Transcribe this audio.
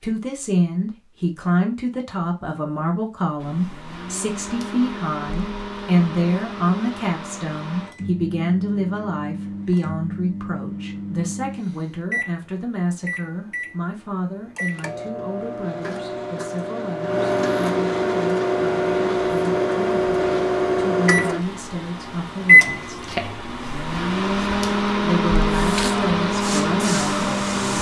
To this end, he climbed to the top of a marble column 60 feet high, and there on the capstone he began to live a life beyond reproach. The second winter after the massacre, my father and my 2 older brothers, with several others, to the United States of the Woods. They were allowed to raise 4 animals.